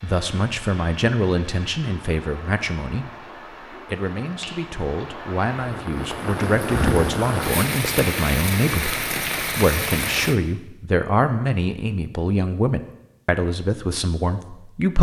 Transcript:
Thus much for my general intention in favor of matrimony. It remains to be told why my views were directed towards Longbourn instead of my own neighborhood, where I can assure you there are many amiable young women, cried Elizabeth with some warmth. You